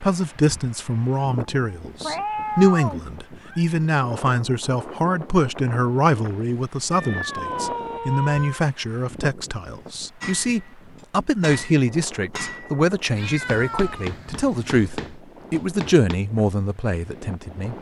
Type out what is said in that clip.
because of distance from raw materials. New England even now finds herself hard pushed in her rivalry with the southern states in the manufacture of textiles. You see, up in those hilly districts, the weather changes very quickly. To tell the truth, it was the journey more than the play that tempted me.